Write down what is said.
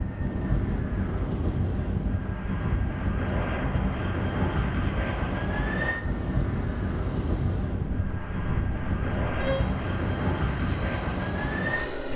(no speech)